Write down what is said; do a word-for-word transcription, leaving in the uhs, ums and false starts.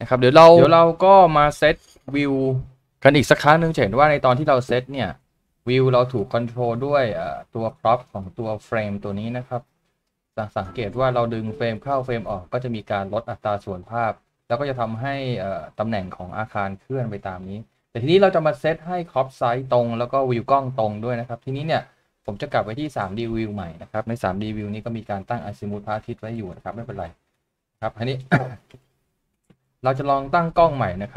นะครับเดี๋ยวเราเดี๋ยวเราก็มาเซตวิวกันอีกสักครั้งนึงจะเห็นว่าในตอนที่เราเซตเนี่ยวิวเราถูกคอนโทรลด้วยตัว crop ของตัวเฟรมตัวนี้นะครับสังเกตว่าเราดึงเฟรมเข้าเฟรมออกก็จะมีการลดอัตราส่วนภาพแล้วก็จะทำให้ตำแหน่งของอาคารเคลื่อนไปตามนี้แต่ทีนี้เราจะมาเซตให้ crop size ตรงแล้วก็วิวกล้องตรงด้วยนะครับทีนี้เนี่ยผมจะกลับไปที่ ทรีดี view ใหม่นะครับใน ทรีดี view นี้ก็มีการตั้ง azimuth พระอาทิตย์ไว้อยู่นะครับไม่เป็นไรครับทีนี้ เราจะลองตั้งกล้องใหม่นะครับ